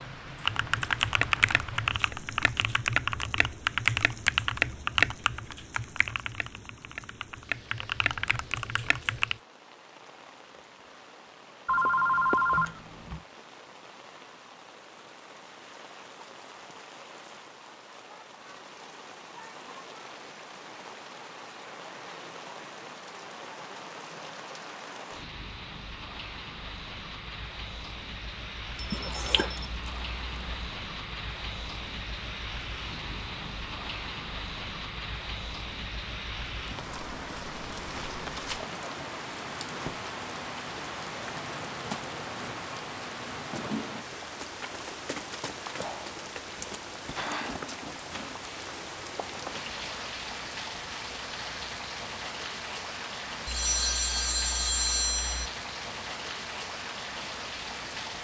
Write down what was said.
(no speech)